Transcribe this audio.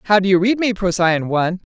How do you read me, Procyon 1?